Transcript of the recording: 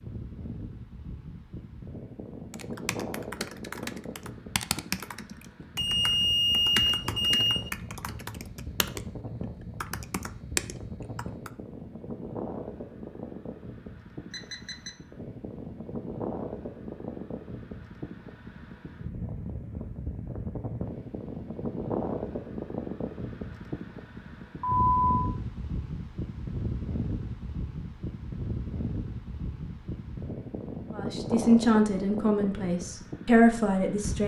This enchanted and commonplace, terrified at this strange